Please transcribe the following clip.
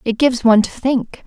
It gives one to think.